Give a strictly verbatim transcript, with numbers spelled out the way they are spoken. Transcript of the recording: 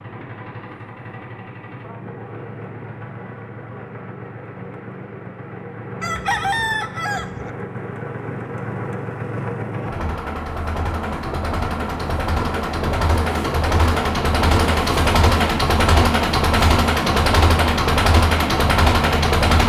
(no speech)